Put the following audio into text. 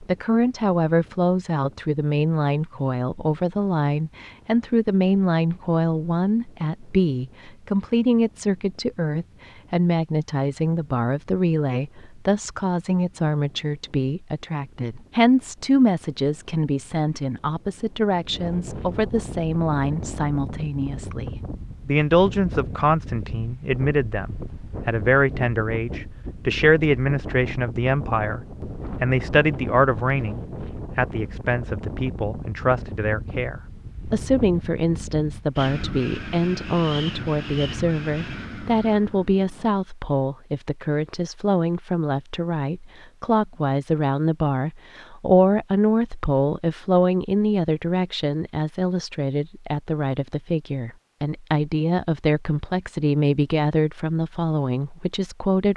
The current, however, flows out through the main line coil over the line and through the main line coil 1 at B, completing its circuit to earth and magnetizing the bar of the relay, thus causing its armature to be attracted. Hence, two messages can be sent in opposite directions over the same line simultaneously. The indulgence of Constantine admitted them, at a very tender age, to share the administration of the empire, and they studied the art of reigning at the expense of the people entrusted to their care. Assuming, for instance, the bar to be end-on toward the observer, that end will be a south pole if the current is flowing from left to right, clockwise around the bar, or a north pole if flowing in the other direction, as illustrated at the right of the figure. An idea of their complexity may be gathered from the following, which is quoted